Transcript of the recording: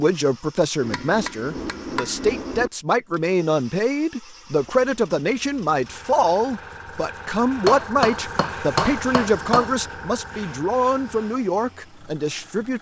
of Professor McMaster, the state debts might remain unpaid, the credit of the nation might fall, but come what might, the patronage of Congress must be drawn from New York and distributed